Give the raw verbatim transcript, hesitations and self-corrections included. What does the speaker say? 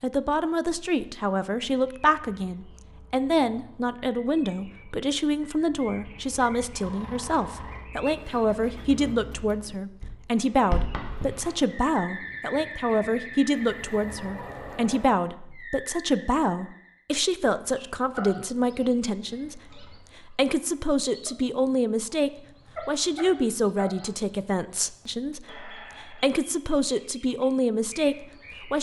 At the bottom of the street, however, she looked back again, and then, not at a window, but issuing from the door, she saw Miss Tilney herself. At length, however, he did look towards her, and he bowed, but such a bow! At length, however, he did look towards her, and he bowed, but such a bow! If she felt such confidence in my good intentions, and could suppose it to be only a mistake, why should you be so ready to take offense? And could suppose it to be only a mistake,